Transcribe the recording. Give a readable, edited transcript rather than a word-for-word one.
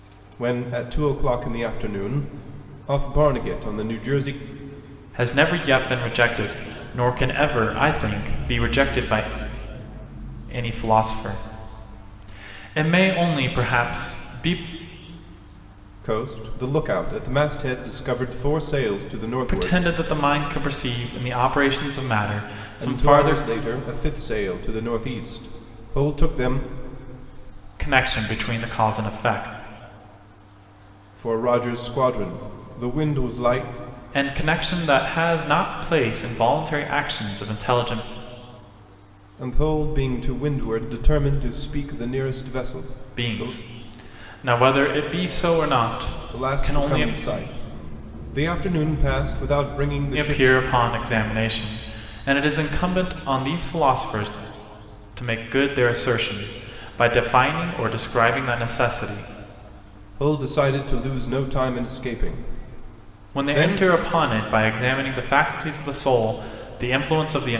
when, at 2 o'clock in the afternoon, off Barnegat on the New Jersey, has never yet been rejected, nor can ever, I think, be rejected by any philosopher. It may only, perhaps, be coast. The lookout at the masthead discovered 4 sails to the northward. Pretended that the mind could perceive in the operations of matter some farther later a 5th sail to the northeast. Hull took them connection between the cause and effect. For Roger's squadron, the wind was light, and connection that has not place in voluntary actions of intelligent. And Hull, being to windward, determined to speak the nearest vessel. Beings. Now whether it be so or not, the last can only in sight. The afternoon passed without bringing the ships appear upon examination, and it is incumbent on these philosophers to make good their assertion by defining or describing that necessity. Hull decided to lose no time in escaping. When they enter upon it by examining the faculties of the soul, the influence of the